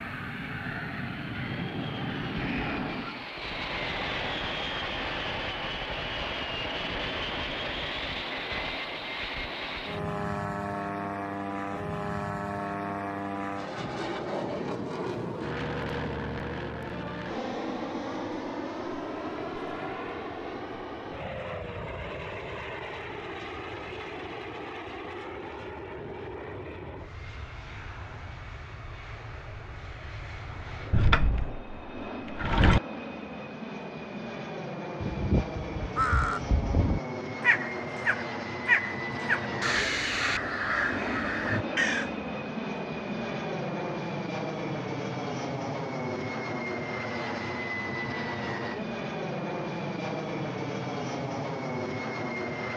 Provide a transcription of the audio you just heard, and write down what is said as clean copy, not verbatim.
(no speech)